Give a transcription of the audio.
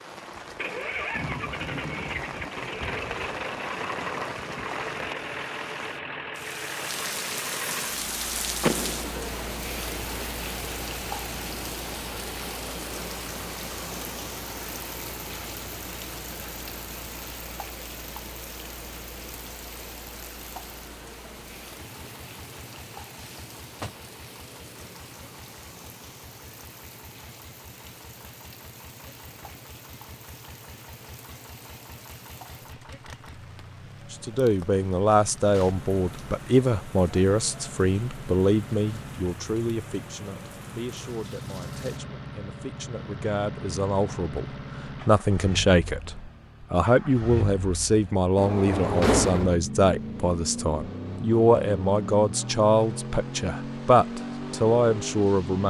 Today being the last day on board, but ever, my dearest friend, believe me, you're truly affectionate. Be assured that my attachment and affectionate regard is unalterable. Nothing can shake it. I hope you will have received my long letter on Sunday's date by this time. Your and my God's child's picture, but till I am sure of remaining